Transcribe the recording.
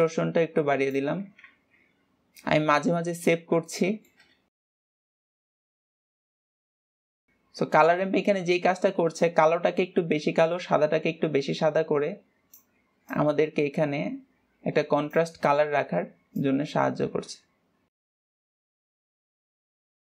রেজোলিউশনটা একটু বাড়িয়ে দিলাম। আমি মাঝে মাঝে সেভ করছি। সো কালার র্যাম্প এখানে যেই কাজটা করছে, কালোটাকে একটু বেশি কালো, সাদাটাকে একটু বেশি সাদা করে আমাদেরকে এখানে একটা কন্ট্রাস্ট কালার রাখার জন্য সাহায্য করছে।